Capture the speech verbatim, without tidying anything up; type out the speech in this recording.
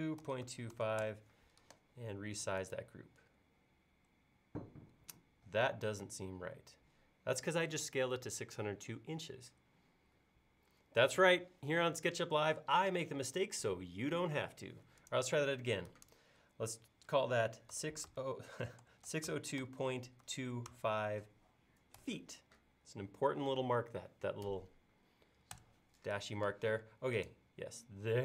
zero point two five and resize that group. That doesn't seem right. That's because I just scaled it to six hundred two inches. That's right, here on SketchUp Live, I make the mistakes so you don't have to. All right, let's try that again. Let's call that six oh two point two five feet. It's an important little mark, that, that little dashy mark there. Okay, yes, there.